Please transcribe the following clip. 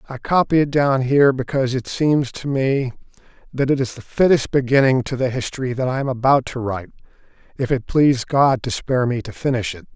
I copy it down here because it seems to me that it is the fittest beginning to the history that I am about to write, if it please God to spare me to finish it.